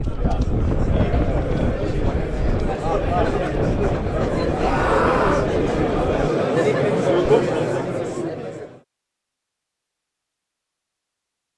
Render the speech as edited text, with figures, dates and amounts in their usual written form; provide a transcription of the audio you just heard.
(no speech)